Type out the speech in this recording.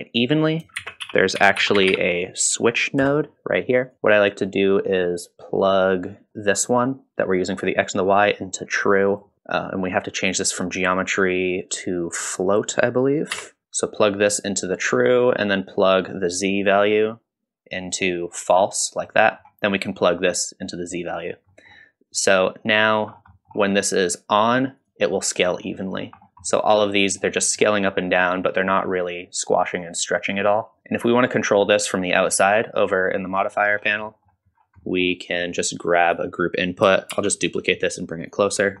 evenly. There's actually a switch node right here. What I like to do is plug this one that we're using for the X and the Y into true. And we have to change this from geometry to float, I believe. So plug this into the true and then plug the Z value into false like that. Then we can plug this into the Z value. So now when this is on, it will scale evenly. So all of these, they're just scaling up and down, but they're not really squashing and stretching at all. And if we want to control this from the outside over in the modifier panel, we can just grab a group input. I'll just duplicate this and bring it closer.